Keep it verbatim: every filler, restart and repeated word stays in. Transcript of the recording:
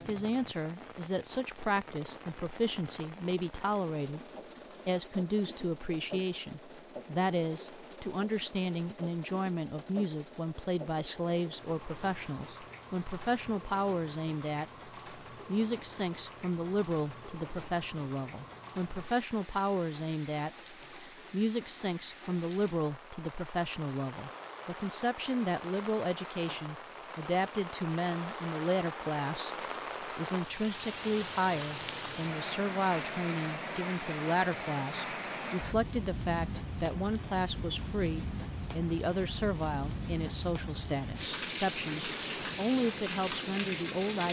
His answer is that such practice and proficiency may be tolerated as conduce to appreciation, that is, to understanding and enjoyment of music when played by slaves or professionals. When professional power is aimed at, music sinks from the liberal to the professional level. When professional power is aimed at, music sinks from the liberal to the professional level. The conception that liberal education adapted to men in the latter class is intrinsically higher than the servile training given to the latter class reflected the fact that one class was free and the other servile in its social status. Exception only if it helps render the old